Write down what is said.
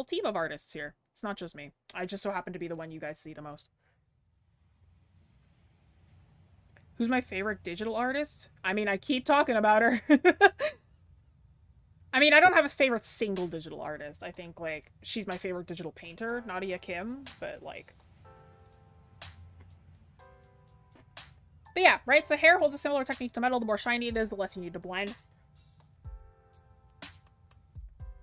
team of artists here. It's not just me. I just so happen to be the one you guys see the most. Who's my favorite digital artist? I mean, I keep talking about her. I mean, I don't have a favorite single digital artist. I think, like, she's my favorite digital painter, Nadia Kim, but, like... But yeah, right? So hair holds a similar technique to metal. The more shiny it is, the less you need to blend.